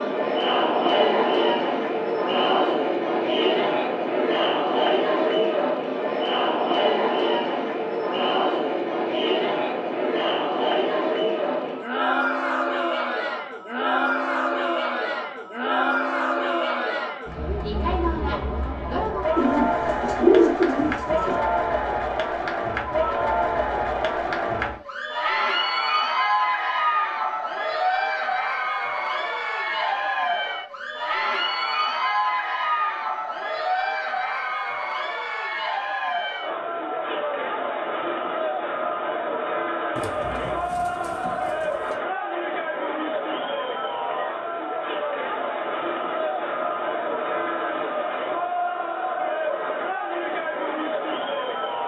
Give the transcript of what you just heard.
(no speech)